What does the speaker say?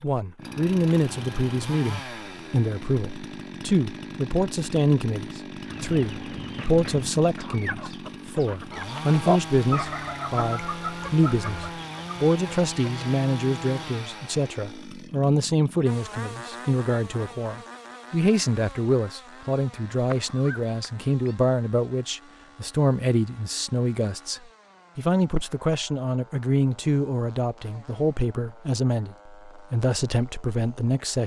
1. Reading the minutes of the previous meeting and their approval. 2. Reports of standing committees. 3. Reports of select committees. 4. Unfinished business. 5. New business. Boards of trustees, managers, directors, etc. are on the same footing as committees in regard to a quorum. We hastened after Willis, plodding through dry, snowy grass, and came to a barn about which the storm eddied in snowy gusts. He finally puts the question on agreeing to or adopting the whole paper as amended, and thus attempt to prevent the next session